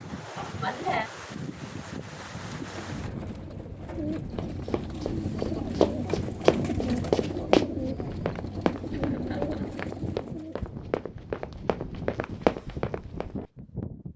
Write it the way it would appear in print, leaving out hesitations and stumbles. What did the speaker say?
(no speech)